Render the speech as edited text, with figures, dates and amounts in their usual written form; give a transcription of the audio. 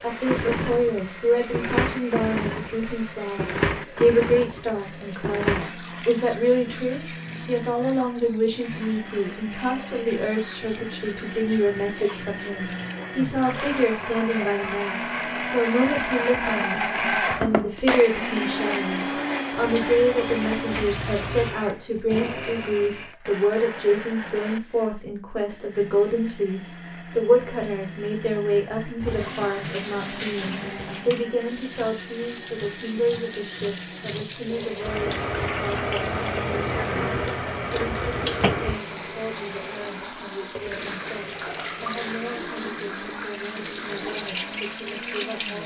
At this Okoyo, who had been crouching down like a drooping flower, gave a great start, and cried out, "Is that really true? He has all along been wishing to meet you, and constantly urged Chokichi to bring you a message from him. He saw a figure standing by the mast. For a moment he looked on it, and then the figure became shadowy. On the day that the messengers had set out to bring through Greece the word of Jason's going forth in quest of the Golden Fleece, the woodcutters made their way up into the forest of Mount Pelion. They began to fell trees for the timbers of the ship that was to move away to sail forth on the Mediterranean. So when Chokichi came and told me the errand upon which he had been sent, I had no alternative before managing my daughter, but she must give up all